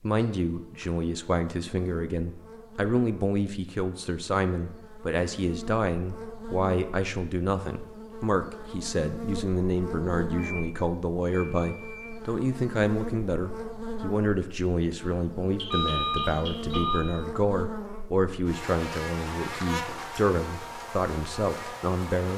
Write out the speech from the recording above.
Mind you, Julius wagged his finger again, I really believe he killed Sir Simon, but as he is dying, why, I shall do nothing. Mark, he said, using the name Bernard usually called the lawyer by, don't you think I am looking better? He wondered if Julius really believed the man at the Bower to be Bernard Gore, or if he was trying to learn what he, Durham, thought himself, non-Baron.